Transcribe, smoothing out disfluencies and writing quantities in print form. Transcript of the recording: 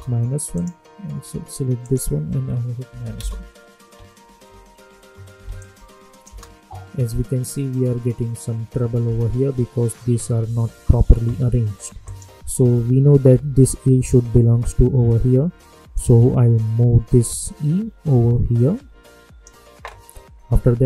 -1, and so select this one and I will hit -1. As we can see, we are getting some trouble over here because these are not properly arranged. So we know that this E should belongs to over here, so I'll move this E over here. After that